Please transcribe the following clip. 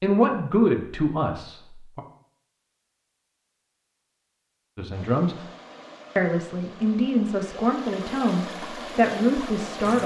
And what good to us and drums? Carelessly, indeed in so scornful a tone, that Ruth was startled.